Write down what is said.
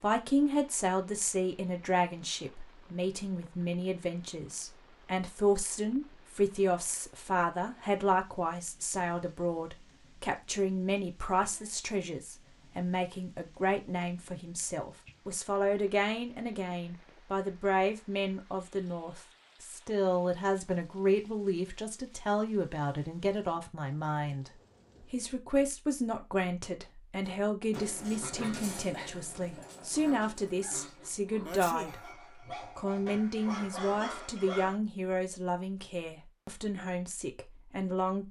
Viking had sailed the sea in a dragon ship, meeting with many adventures, and Thorsten, Frithjof's father, had likewise sailed abroad, capturing many priceless treasures and making a great name for himself. Was followed again and again by the brave men of the north. Still, it has been a great relief just to tell you about it and get it off my mind. His request was not granted, and Helgi dismissed him contemptuously. Soon after this, Sigurd died, commending his wife to the young hero's loving care, often homesick, and longed